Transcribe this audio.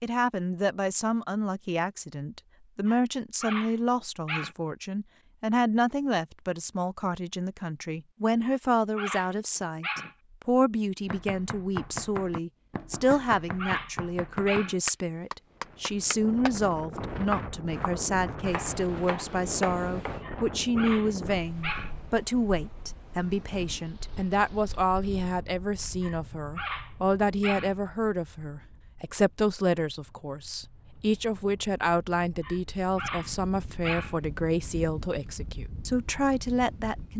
It happened that by some unlucky accident the merchant suddenly lost all his fortune, and had nothing left but a small cottage in the country. When her father was out of sight, poor Beauty began to weep sorely. Still having naturally a courageous spirit, she soon resolved not to make her sad case still worse by sorrow, which she knew was vain, but to wait and be patient. And that was all he had ever seen of her, all that he had ever heard of her, except those letters, of course, each of which had outlined the details of some affair for the Gray Seal to execute. So try to let that